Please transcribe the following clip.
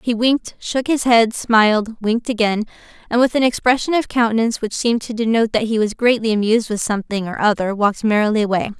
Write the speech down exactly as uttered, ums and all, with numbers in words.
He winked, shook his head, smiled, winked again, and with an expression of countenance which seemed to denote that he was greatly amused with something or other, walked merrily away.